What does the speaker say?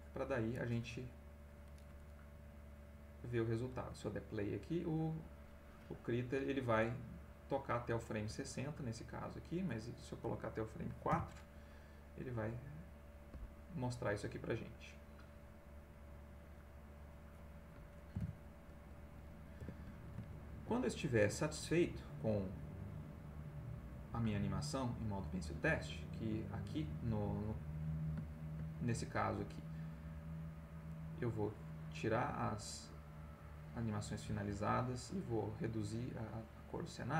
para daí a gente ver o resultado. Se eu der play aqui, o Krita ele vai tocar até o frame 60 nesse caso aqui, mas se eu colocar até o frame 4, ele vai mostrar isso aqui pra gente. Quando eu estiver satisfeito com a minha animação em modo pencil test, que aqui nesse caso aqui eu vou tirar as animações finalizadas e vou reduzir a cor do cenário.